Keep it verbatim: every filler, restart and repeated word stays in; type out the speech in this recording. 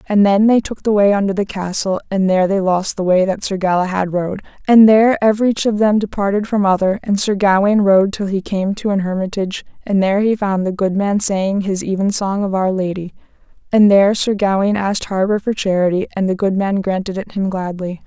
And then they took the way under the castle, and there they lost the way that Sir Galahad rode. And there everych of them departed from other, and Sir Gawain rode till he came to an hermitage, and there he found the good man saying his evensong of Our Lady. And there Sir Gawain asked harbour for charity, and the good man granted it him gladly.